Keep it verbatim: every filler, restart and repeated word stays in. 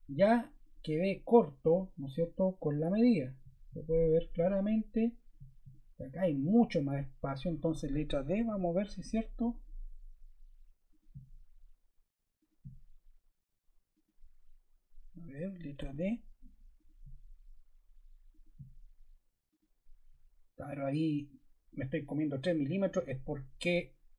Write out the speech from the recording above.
ya quedé corto, ¿no es cierto?, con la medida. Se puede ver claramente. Acá hay mucho más espacio, entonces letra D, vamos a ver si es cierto. A ver, letra D. Claro, ahí me estoy comiendo tres milímetros, es porque